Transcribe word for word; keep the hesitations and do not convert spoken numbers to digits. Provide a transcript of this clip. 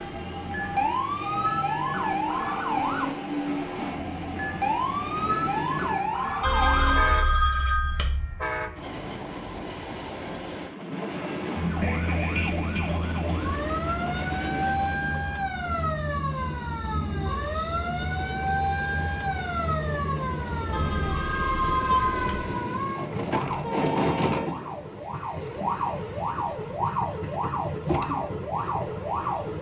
Wow.